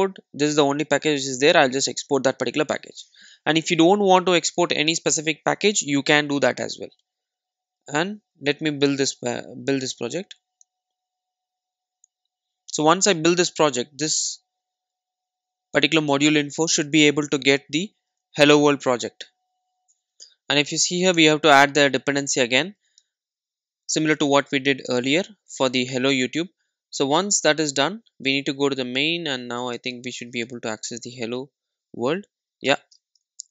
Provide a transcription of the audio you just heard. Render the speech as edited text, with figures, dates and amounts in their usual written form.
this is the only package which is there. I'll just export that particular package. And if you don't want to export any specific package, you can do that as well. And let me build this project. So once I build this project, this particular module info should be able to get the hello world project. And if you see here, we have to add the dependency again, similar to what we did earlier for the hello YouTube. So once that is done, we need to go to the main, and now I think we should be able to access the hello world. Yeah,